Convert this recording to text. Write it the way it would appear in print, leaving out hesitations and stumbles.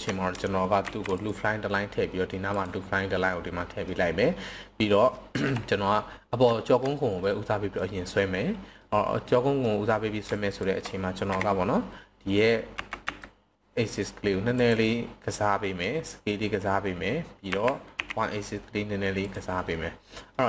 ချိန်မှာကျွန်တော်ကသူ့ကို loop line တစ် line ထည့်ပြီးတော့ဒီနားမှာ loop line တစ် line ကိုဒီမှာထည့်ပေးလိုက်မယ်ပြီးတော့ကျွန်တော်ကအပေါ်ကြော်ကုန်းခုံကိုပဲဦးစားပေးပြီးတော့အရင်ဆွဲမယ်ကြော်ကုန်းခုံကိုဦးစားပေးပြီးဆွဲမယ်ဆိုတဲ့အချိန်မှာကျွန်တော်ကပေါ့နော်ဒီရဲ့ axis လေးကိုနည်းနည်းလေးကစားပေးမယ် scale လေးကစားပေးမယ်ပြီးတော့ one axis လေးနည်းနည်းလေးကစားပေးမယ်အဲ့